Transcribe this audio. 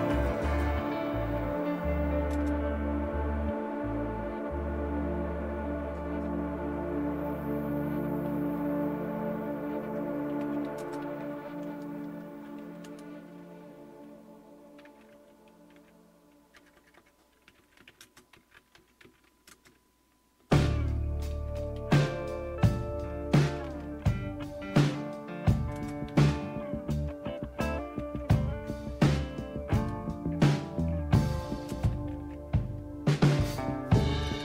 (no speech)